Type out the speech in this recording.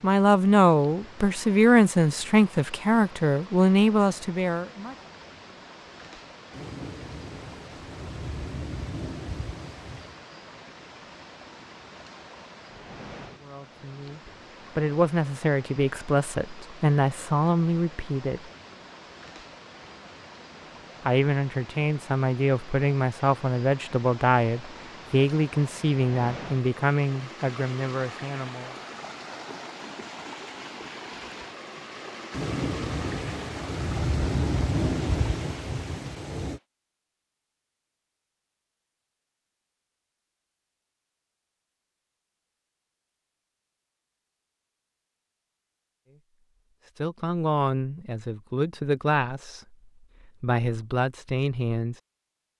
My love, no. Perseverance and strength of character will enable us to bear much. World to me. But it was necessary to be explicit, and I solemnly repeated. I even entertained some idea of putting myself on a vegetable diet, vaguely conceiving that in becoming a graminivorous animal. Still clung on, as if glued to the glass, by his blood-stained hands.